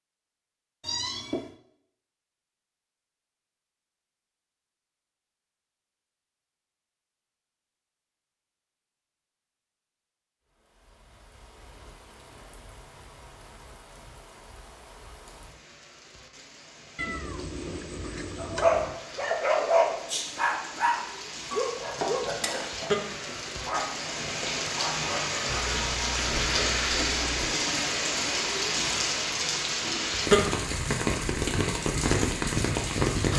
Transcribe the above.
(no speech)